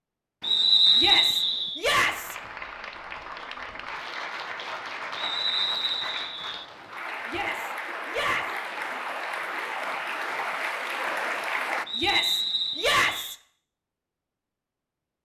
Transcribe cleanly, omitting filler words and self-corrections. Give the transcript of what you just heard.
Yes! Yes! Yes! Yes! Yes! Yes!